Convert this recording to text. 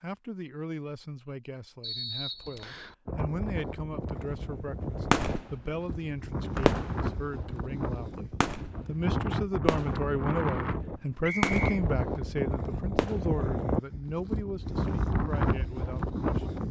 After the early lessons by Gaslight in 12:30, and when they had come up to dress for breakfast, the bell of the entrance gate was heard to ring loudly. The mistress of the dormitory went away, and presently came back to say that the principal's orders were that nobody was to speak to Brighteyes without permission.